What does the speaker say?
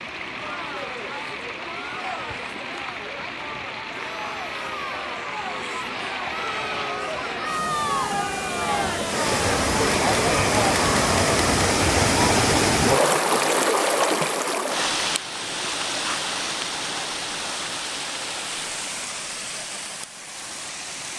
(no speech)